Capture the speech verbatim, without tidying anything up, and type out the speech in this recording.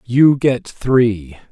You get three.